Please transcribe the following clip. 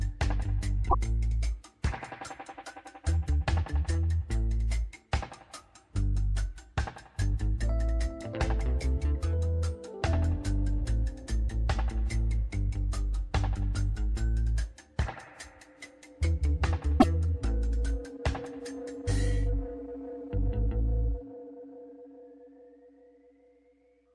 (no speech)